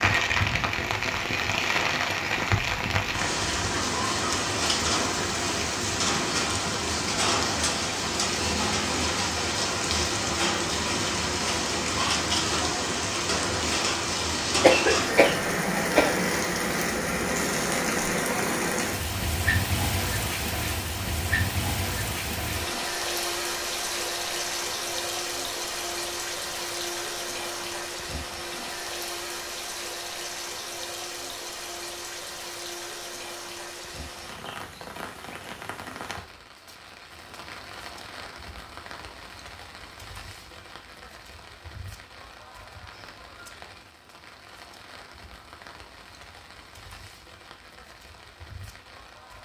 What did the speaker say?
(no speech)